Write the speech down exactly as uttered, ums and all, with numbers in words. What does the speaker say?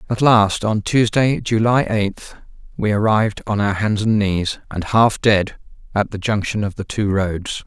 At last, on Tuesday, July eighth, we arrived on our hands and knees, and half dead, at the junction of the two roads.